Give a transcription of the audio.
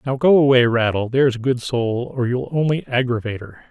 Now go away, Rattle, there's good soul, or you'll only aggravate her.